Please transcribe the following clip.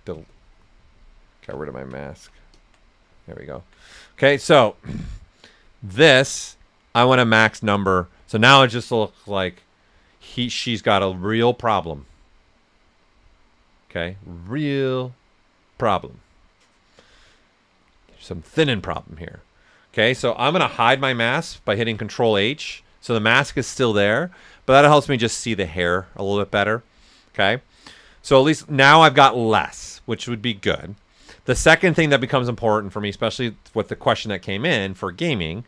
Got rid of my mask. There we go. Okay, so this I want a max number. So now it just looks like she's got a real problem. Okay, real problem. There's some thinning problem here. Okay, so I'm going to hide my mask by hitting Control-H. So the mask is still there, but that helps me just see the hair a little bit better. Okay, so at least now I've got less, which would be good. The second thing that becomes important for me, especially with the question that came in for gaming,